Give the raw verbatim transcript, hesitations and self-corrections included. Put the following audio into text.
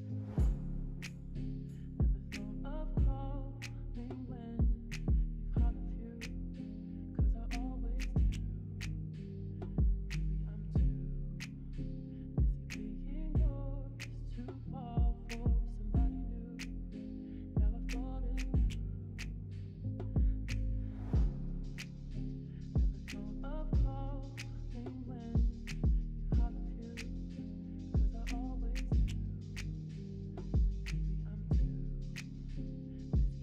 (no speech)